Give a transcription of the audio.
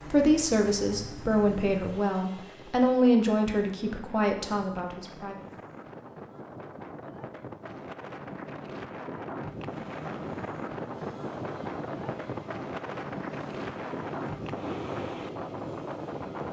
For these services Berwin paid her well, and only enjoined her to keep a quiet tongue about his private affairs.